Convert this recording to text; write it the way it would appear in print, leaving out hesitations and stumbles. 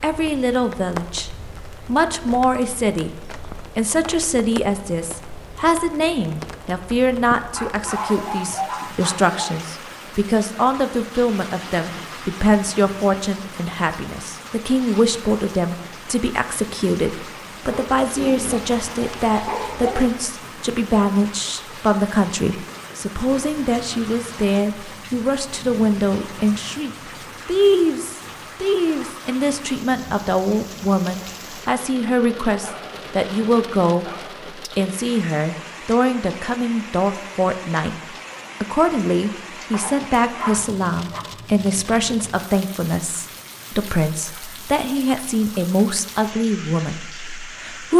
every little village, much more a city, and such a city as this, has a name. Now fear not to execute these instructions, because on the fulfillment of them depends your fortune and happiness. The king wished both of them to be executed, but the vizier suggested that the prince should be banished from the country. Supposing that she was there, he rushed to the window and shrieked, "Thieves! Thieves!" In this treatment of the old woman, I see her request that you will go and see her during the coming dark fortnight. Accordingly, he sent back his salam and expressions of thankfulness to the prince that he had seen a most ugly woman, who